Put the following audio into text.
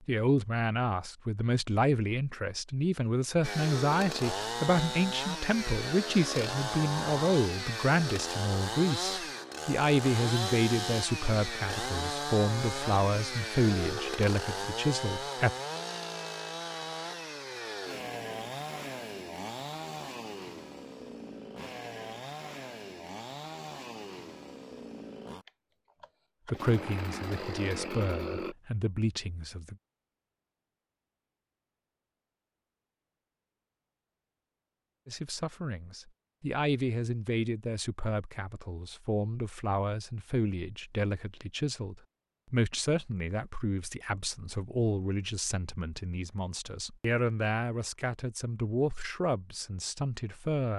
The old man asked with the most lively interest, and even with a certain anxiety, about an ancient temple which he said had been of old the grandest in all Greece. The ivy has invaded their superb capitals, formed of flowers and foliage delicately chiselled. The croakings of the hideous bird, and the bleatings of the sufferings. The ivy has invaded their superb capitals, formed of flowers and foliage delicately chiselled. Most certainly that proves the absence of all religious sentiment in these monsters. Here and there are scattered some dwarf shrubs and stunted fir,